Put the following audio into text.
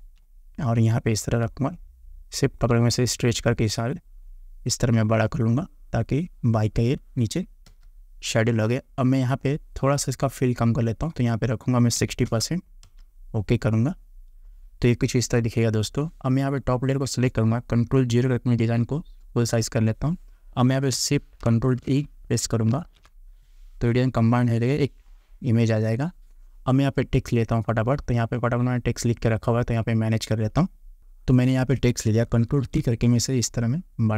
और यहाँ पे इस तरह रखूँगा। इसे पकड़ में से स्ट्रेच करके इस तरह मैं बड़ा कर लूँगा ताकि बाइक का ये नीचे शेडो लगे। अब मैं यहाँ पे थोड़ा सा इसका फील कम कर लेता हूँ, तो यहाँ पे रखूँगा मैं 60%, ओके करूँगा तो ये कुछ इस तरह दिखेगा दोस्तों। अब मैं यहाँ पे टॉप लेयर को सिलेक्ट करूँगा, Ctrl+0 करके मैं डिज़ाइन को फुल साइज़ कर लेता हूँ। अब मैं यहाँ पे Shift Ctrl+E प्रेस करूँगा तो डिज़ाइन कंबाइंड हो जाएगा, एक इमेज आ जाएगा। अब मैं यहाँ पे टेक्स्ट लेता हूँ फटाफट, तो यहाँ पे फटाफट मैंने टेक्स्ट लिख के रखा हुआ है, तो यहाँ पे मैनेज कर लेता हूँ। तो मैंने यहाँ पे टेक्स्ट ले लिया, Ctrl+T करके मैं इसे इस तरह में